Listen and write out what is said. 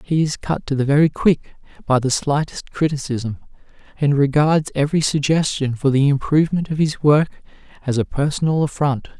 He is cut to the very quick by the slightest criticism, and regards every suggestion for the improvement of his work as a personal affront